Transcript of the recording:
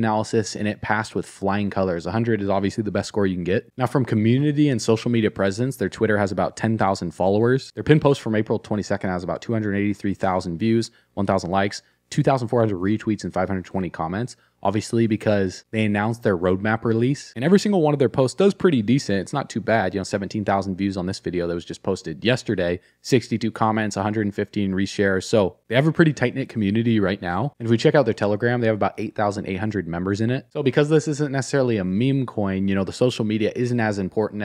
analysis, and it passed with flying colors. 100 is obviously the best score you can get. Now, from community and social media presence, their Twitter has about 10,000 followers. Their pinned post from April 22nd has about 283,000 views, 1,000 likes, 2,400 retweets, and 520 comments. Obviously, because they announced their roadmap release, and every single one of their posts does pretty decent. It's not too bad. 17,000 views on this video that was just posted yesterday, 62 comments, 115 reshares. So they have a pretty tight-knit community right now. And if we check out their Telegram, they have about 8,800 members in it. So because this isn't necessarily a meme coin, the social media isn't as important